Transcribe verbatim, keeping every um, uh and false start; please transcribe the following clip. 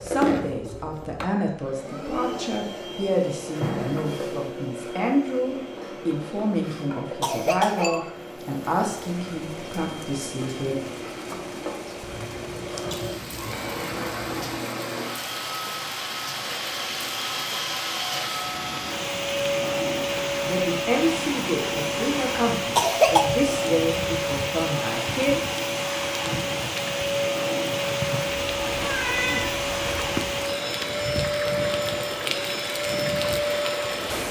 Some days after Anatole's departure, Pierre received a note from Prince Andrew informing him of his arrival and asking him to come to see him. When the embassy did a full accomplish, in this way he confirmed by him